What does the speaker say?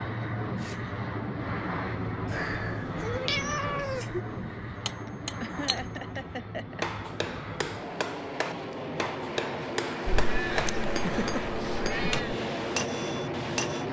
(no speech)